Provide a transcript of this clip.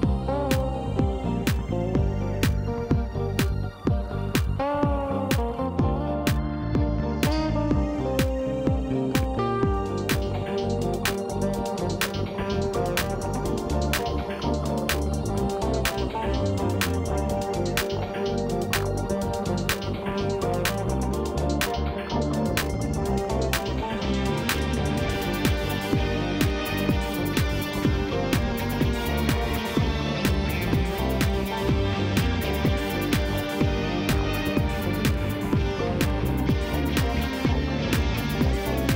(no speech)